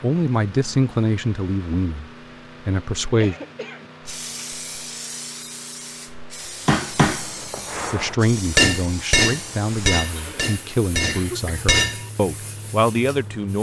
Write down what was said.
Only my disinclination to leave Weena, and a persuasion, restrained me from going straight down the gallery and killing the brutes I heard. Both, while the other two